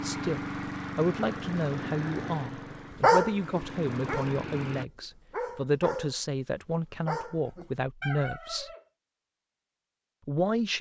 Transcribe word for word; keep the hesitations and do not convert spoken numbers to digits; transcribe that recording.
Still, I would like to know how you are, and whether you got home upon your own legs, for the doctors say that one cannot walk without nerves." Why should M.